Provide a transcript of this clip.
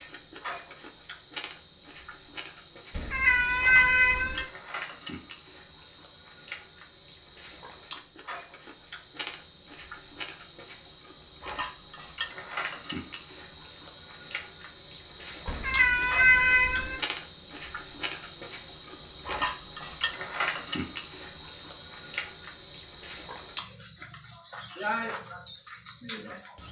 Right.